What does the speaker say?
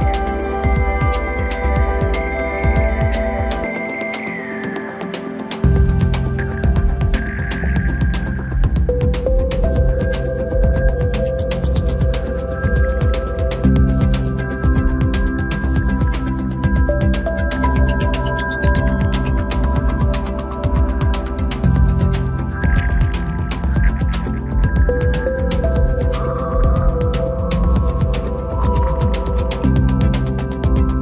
(no speech)